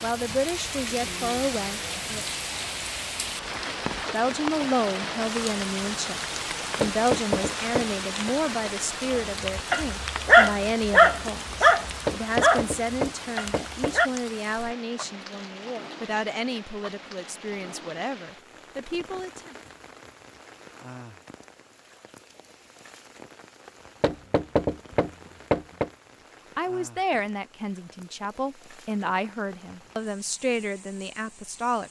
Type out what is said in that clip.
While the British were yet far away, Belgium alone held the enemy in check, and Belgium was animated more by the spirit of their king than by any other cause. It has been said in turn that each one of the Allied nations won the war without any political experience whatever. The people attempted. I was there in that Kensington chapel, and I heard him. Of them straighter than the apostolic